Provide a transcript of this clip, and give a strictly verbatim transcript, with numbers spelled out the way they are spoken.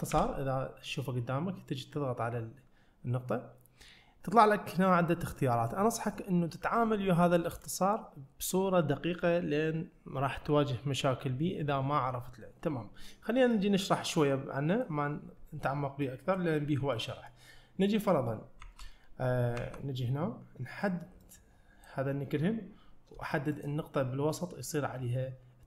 اختصار اذا تشوفه قدامك تجي تضغط على النقطة تطلع لك هنا عدة اختيارات. انا انصحك انه تتعامل ويا هذا الاختصار بصورة دقيقة لين راح تواجه مشاكل بيه اذا ما عرفت له. تمام، خلينا نجي نشرح شوية عنه ما نتعمق به اكثر لان بيه هواي شرح. نجي فرضا آه نجي هنا نحدد هذا النيكل هنا واحدد النقطة بالوسط يصير عليها